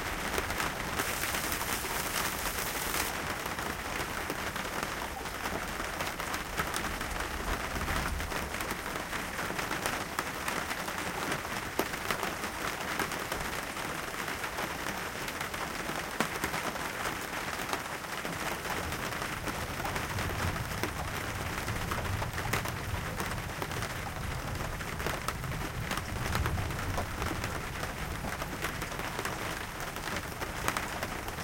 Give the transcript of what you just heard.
(no speech)